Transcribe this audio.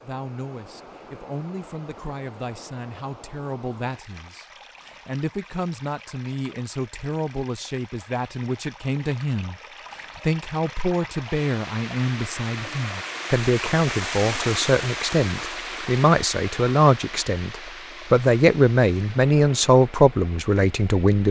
Thou knowest, if only from the cry of thy Son, how terrible that is. And if it comes not to me in so terrible a shape as that in which it came to him, think how poor to bear I am beside him. Can be accounted for to a certain extent, we might say to a large extent, but there yet remain many unsolved problems relating to wind